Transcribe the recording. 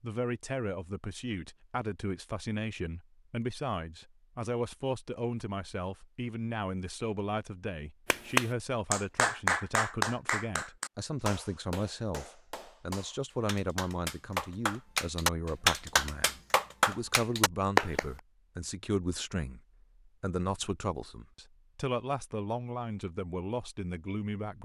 The very terror of the pursuit added to its fascination, and besides, as I was forced to own to myself, even now in this sober light of day, she herself had attractions that I could not forget. I sometimes think so myself, and that's just what I made up my mind to come to you, as I know you're a practical man. It was covered with brown paper and secured with string, and the knots were troublesome. Till at last the long lines of them were lost in the gloomy background.